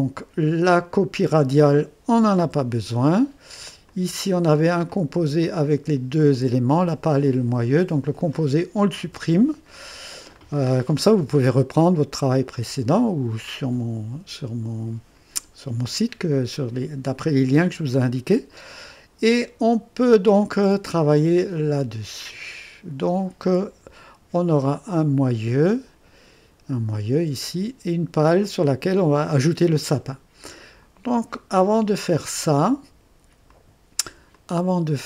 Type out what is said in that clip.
Donc la copie radiale, on n'en a pas besoin. Ici, on avait un composé avec les deux éléments, la pâle et le moyeu. Donc le composé, on le supprime. Comme ça, vous pouvez reprendre votre travail précédent ou sur mon site, d'après les liens que je vous ai indiqués. Et on peut donc travailler là-dessus. Donc, on aura un moyeu ici, et une pâle sur laquelle on va ajouter le sapin. Donc, avant de faire ça,